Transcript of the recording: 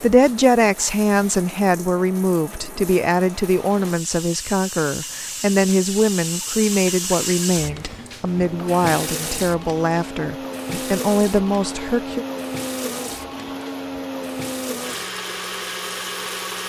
The dead Jedak's hands and head were removed to be added to the ornaments of his conqueror, and then his women cremated what remained, amid wild and terrible laughter, and only the most Herculean